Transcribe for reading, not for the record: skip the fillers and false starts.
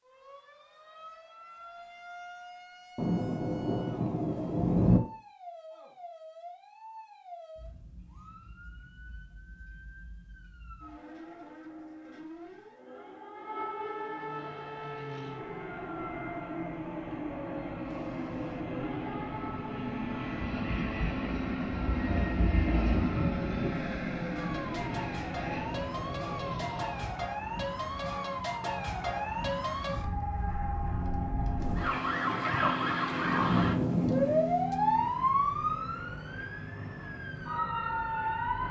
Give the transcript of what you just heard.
(no speech)